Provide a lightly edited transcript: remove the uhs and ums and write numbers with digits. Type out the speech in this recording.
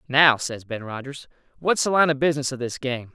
Now, says Ben Rogers, what's the line of business of this game?